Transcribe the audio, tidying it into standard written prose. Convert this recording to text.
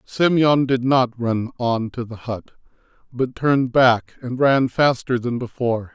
Semyon did not run on to the hut, but turned back and ran faster than before.